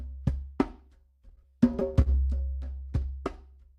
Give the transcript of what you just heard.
(no speech)